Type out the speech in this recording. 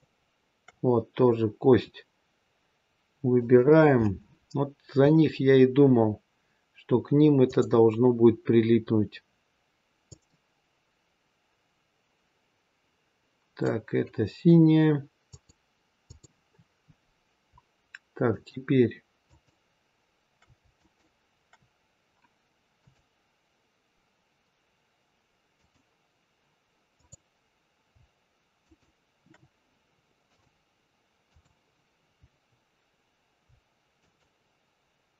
Вот тоже кость выбираем. Вот за них я и думал, что к ним это должно будет прилипнуть. Так, это синяя. Так, теперь